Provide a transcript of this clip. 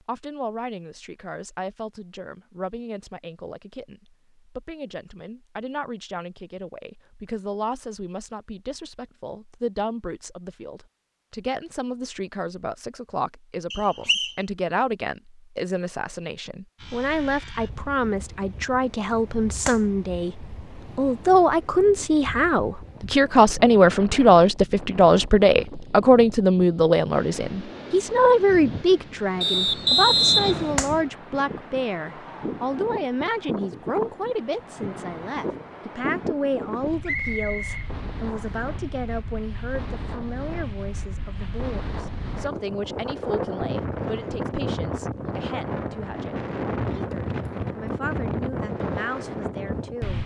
Often while riding the streetcars, I have felt a germ rubbing against my ankle like a kitten. But being a gentleman, I did not reach down and kick it away, because the law says we must not be disrespectful to the dumb brutes of the field. To get in some of the streetcars about 6 o'clock is a problem, and to get out again is an assassination. When I left, I promised I'd try to help him someday, although I couldn't see how. The cure costs anywhere from $2 to $50 per day, according to the mood the landlord is in. He's not a very big dragon, about the size of a large black bear, although I imagine he's grown quite a bit since I left. He packed away all the peels and was about to get up when he heard the familiar voices of the boars. Something which any fool can lay, but it takes patience, like a hen, to hatch it. My father knew that the mouse was there too.